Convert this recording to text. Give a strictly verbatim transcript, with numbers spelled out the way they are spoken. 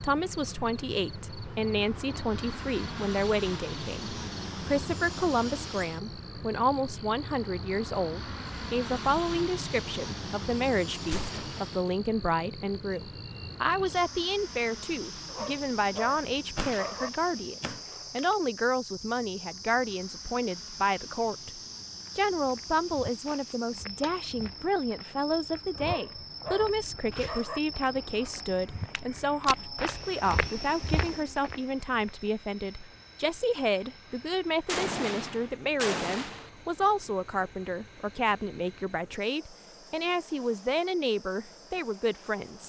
Thomas was twenty-eight and Nancy twenty-three when their wedding day came. Christopher Columbus Graham, when almost one hundred years old, gave the following description of the marriage feast of the Lincoln bride and groom. "I was at the inn fair too, given by John H. Parrott, her guardian, and only girls with money had guardians appointed by the court. General Bumble is one of the most dashing, brilliant fellows of the day." Little Miss Cricket perceived how the case stood, and so hopped briskly off without giving herself even time to be offended. Jesse Head, the good Methodist minister that married them, was also a carpenter or cabinet maker by trade, and as he was then a neighbor, they were good friends.